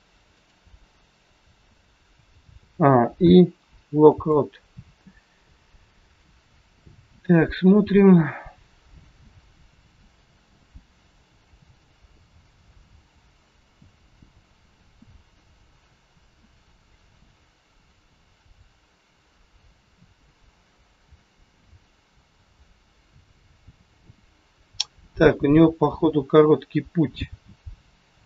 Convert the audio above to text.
И lockout. Так, смотрим. Так, у него походу короткий путь.